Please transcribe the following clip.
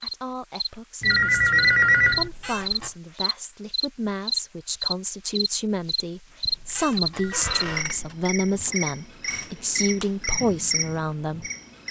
At all epochs in history, one finds in the vast liquid mass which constitutes humanity some of these streams of venomous men, exuding poison around them.